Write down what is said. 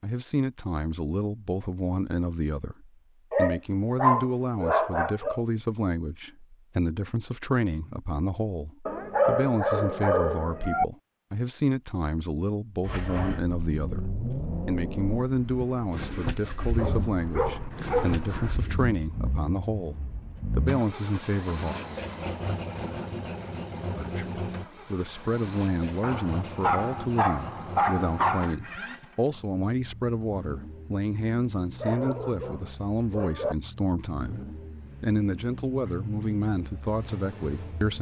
I have seen at times a little both of one and of the other, in making more than due allowance for the difficulties of language and the difference of training. Upon the whole, the balance is in favor of our people. I have seen at times a little both of one and of the other, in making more than due allowance for the difficulties of language and the difference of training. Upon the whole, the balance is in favor of all. With a spread of land large enough for all to live on, without fighting. Also a mighty spread of water, laying hands on sand and cliff with a solemn voice in storm time, and in the gentle weather moving men to thoughts of equity.